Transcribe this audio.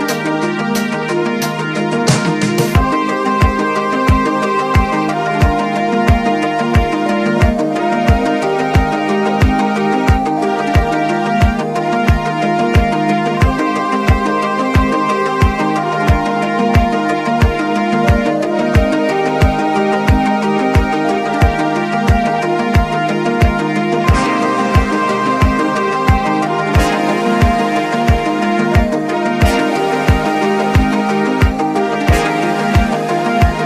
(no speech)